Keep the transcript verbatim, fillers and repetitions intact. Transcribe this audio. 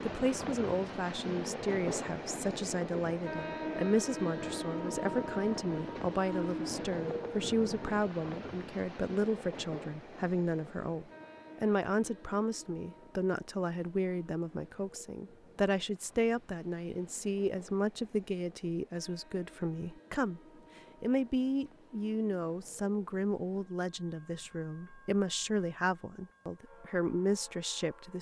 The place was an old-fashioned, mysterious house, such as I delighted in, and Missus Montresor was ever kind to me, albeit a little stern, for she was a proud woman and cared but little for children, having none of her own. And my aunts had promised me, though not till I had wearied them of my coaxing, that I should stay up that night and see as much of the gaiety as was good for me. Come, it may be you know some grim old legend of this room. It must surely have one. Her mistress shipped the